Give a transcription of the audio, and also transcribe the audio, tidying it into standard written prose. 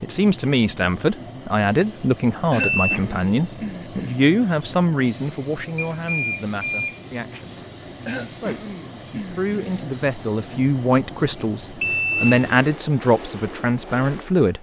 "It seems to me, Stamford," I added, looking hard at my companion, "that you have some reason for washing your hands of the matter." The action. As he spoke, he threw into the vessel a few white crystals, and then added some drops of a transparent fluid.